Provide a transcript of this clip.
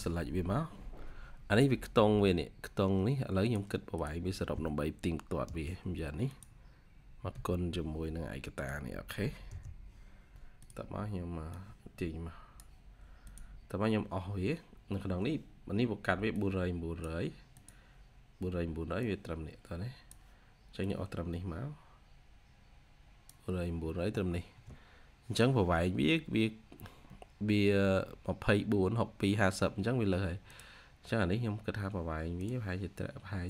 select về má anh ấy việc tông về nè tông ní lấy nhung kịch bảo vệ bây giờ đọc đồng bày tìm toạt về giờ ní mà con chùm mùi năng ai cái ta này ok tập má nhưng mà gì mà tập má nhưng về nó cái đồng ní mình đi một cắt với bù rơi về trầm nè thôi đấy cho nhỏ trầm này máu bù rơi trầm này chẳng bảo vệ biết vì một pay buồn học pi 50 chẳng vì lời chắc là đấy không kết hợp vào vài ví hai